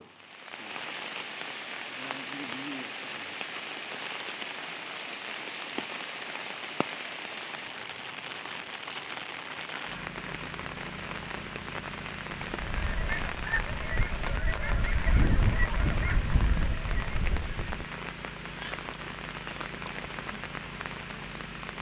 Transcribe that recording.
(no speech)